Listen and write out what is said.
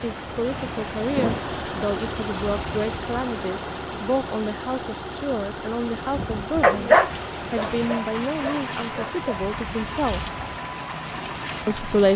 His political career, though it had brought great calamities both on the House of Stuart and on the House of Bourbon, had been by no means unprofitable to himself.